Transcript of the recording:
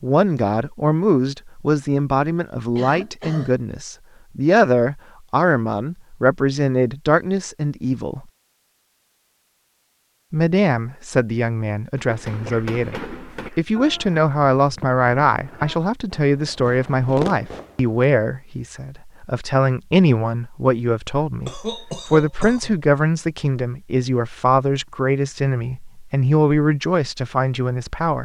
One god, Ormuzd, was the embodiment of light and goodness. The other, Ahriman, represented darkness and evil. "Madame," said the young man, addressing Zobeida, "if you wish to know how I lost my right eye, I shall have to tell you the story of my whole life." "Beware," he said, "of telling anyone what you have told me, for the prince who governs the kingdom is your father's greatest enemy, and he will be rejoiced to find you in his power.